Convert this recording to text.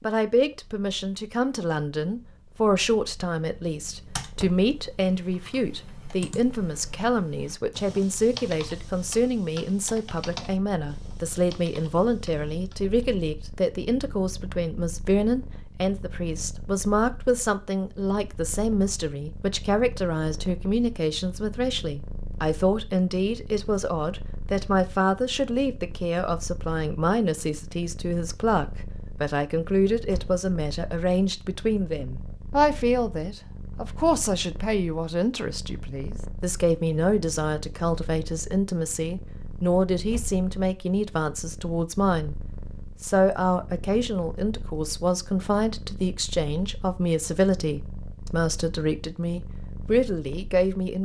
but I begged permission to come to London, for a short time at least, to meet and refute the infamous calumnies which had been circulated concerning me in so public a manner. This led me involuntarily to recollect that the intercourse between Miss Vernon and the priest was marked with something like the same mystery which characterized her communications with Rashleigh. I thought, indeed, it was odd that my father should leave the care of supplying my necessities to his clerk, but I concluded it was a matter arranged between them. I feel that. Of course I should pay you what interest you please. This gave me no desire to cultivate his intimacy, nor did he seem to make any advances towards mine. So our occasional intercourse was confined to the exchange of mere civility. Master directed me, readily gave me